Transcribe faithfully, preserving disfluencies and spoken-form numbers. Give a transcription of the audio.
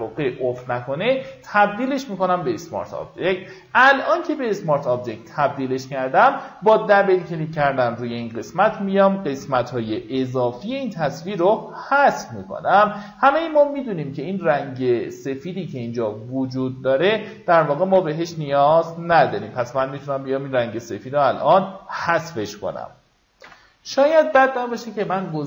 واقع افت نکنه تبدیلش میکنم به اسمارت آبجکت. الان که به اسمارت آبجکت تبدیلش کردم با دبل کلیک کردن روی این قسمت میام قسمت های اضافی این تصویر رو حذف میکنم. همه ما میدونیم که این رنگ سفیدی که اینجا وجود داره در واقع ما بهش نیاز نداریم، پس من میتونم بیام این رنگ سفید رو الان حذفش کنم. شاید بد نباشه که من